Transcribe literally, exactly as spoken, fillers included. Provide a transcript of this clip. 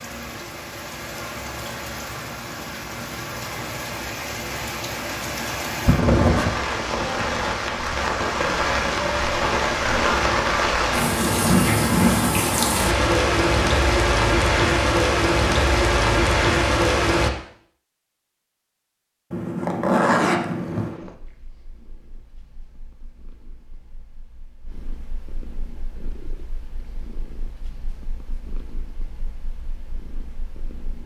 (no speech)